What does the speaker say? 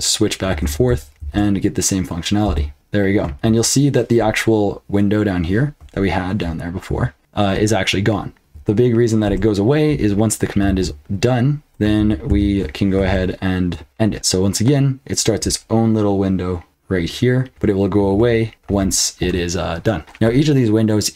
switch back and forth and get the same functionality. There we go. And you'll see that the actual window down here that we had down there before is actually gone. The big reason that it goes away is once the command is done, then we can go ahead and end it. So once again, it starts its own little window right here, but it will go away once it is done. Now, each of these windows